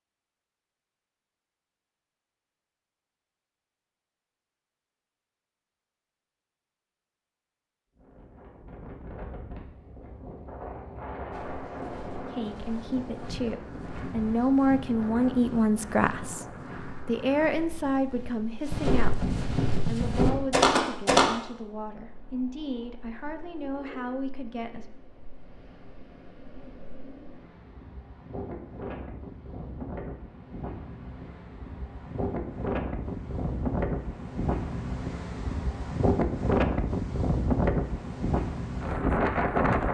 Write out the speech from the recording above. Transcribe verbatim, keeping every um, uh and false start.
Cake and keep it too, and no more can one eat one's grass. The air inside would come hissing out, and the ball would sink again into the water. Indeed, I hardly know how we could get as